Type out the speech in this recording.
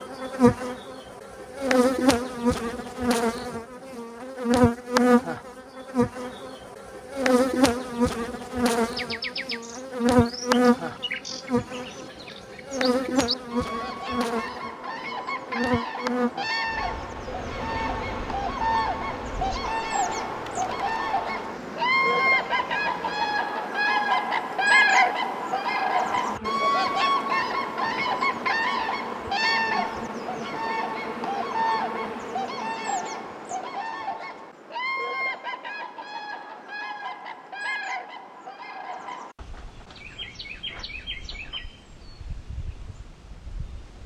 (no speech)